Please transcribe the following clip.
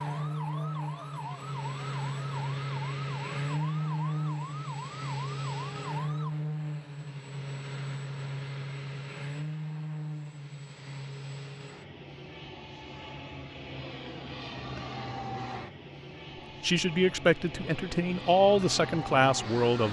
She should be expected to entertain all the second-class world of